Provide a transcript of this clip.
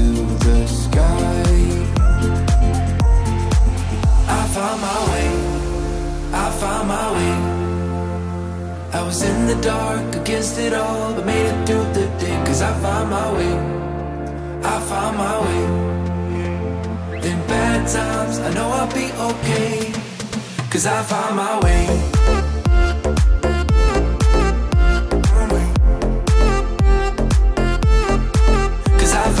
the sky. I found my way, I found my way. I was in the dark against it all, but made it through the day. Cause I found my way, I found my way. In bad times, I know I'll be okay. Cause I found my way. Cause I